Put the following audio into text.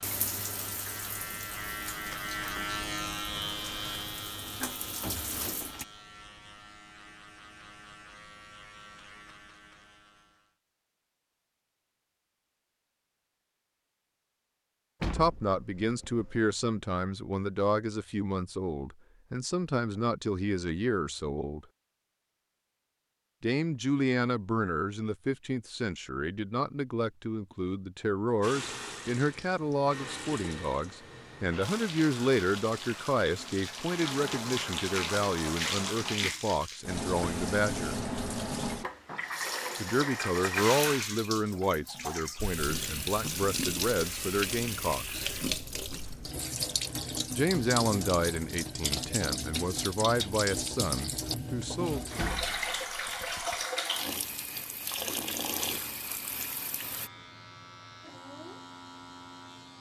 Top knot begins to appear sometimes when the dog is a few months old, and sometimes not till he is a year or so old. Dame Juliana Berners in the 15th century did not neglect to include the Terrors in her catalogue of sporting dogs, and 100 years later Dr. Caius gave pointed recognition to their value in unearthing the fox and drawing the badger. The Derby colors were always liver and whites for their pointers and black-breasted reds for their gamecocks. James Allen died in 1810 and was survived by a son who sold.